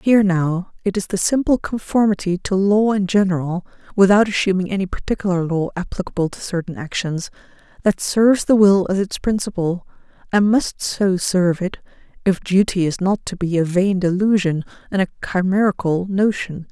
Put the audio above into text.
Here now, it is the simple conformity to law in general, without assuming any particular law applicable to certain actions, that serves the will as its principle, and must so serve it, if duty is not to be a vain delusion and a chimerical notion.